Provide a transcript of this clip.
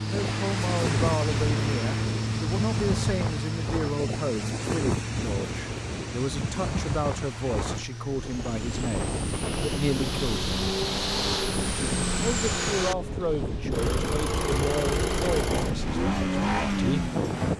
No Colmar and Val are going here. It will not be the same as in the dear old home, will it, George? There was a touch about her voice as she called him by his name that nearly killed him. Hold the tour after overture and wait for the royal boy boxes, Marty.